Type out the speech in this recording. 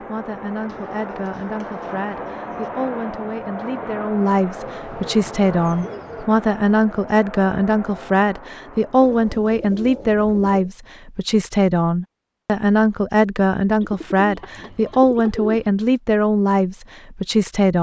Mother and Uncle Edgar and Uncle Fred, they all went away and lived their own lives, but she stayed on. Mother and Uncle Edgar and Uncle Fred, they all went away and lived their own lives, but she stayed on. Mother and Uncle Edgar and Uncle Fred, they all went away and lived their own lives, but she stayed on.